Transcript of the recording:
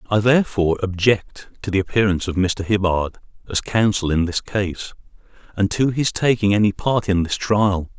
I therefore object to the appearance of Mr. Hibbard as counsel in this case, and to his taking any part in this trial,